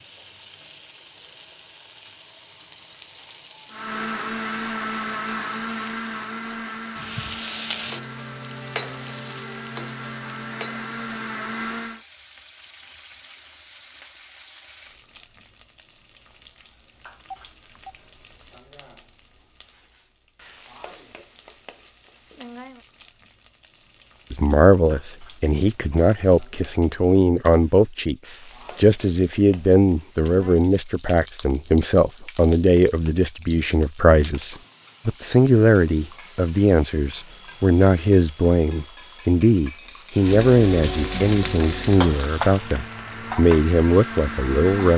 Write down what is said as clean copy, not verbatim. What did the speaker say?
Marvelous, and he could not help kissing Tolene on both cheeks, just as if he had been the Reverend Mr. Paxton himself on the day of the distribution of prizes. But the singularity of the answers were not his blame. Indeed, he never imagined anything singular about them. Made him look like a little